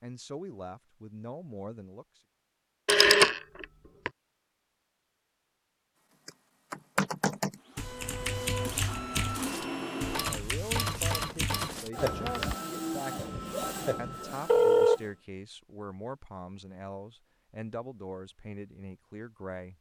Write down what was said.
And so we left with no more than looks. At the top of the staircase were more palms and aloes and double doors painted in a clear gray